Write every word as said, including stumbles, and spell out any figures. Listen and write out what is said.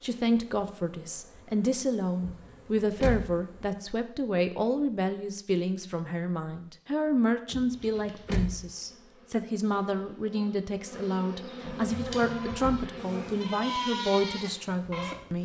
She thanked God for this, and this alone, with a fervor that swept away all rebellious feelings from her mind. "Her merchants be like princes," said his mother, reading the text aloud, as if it were a trumpet call to invite her boy to the struggle.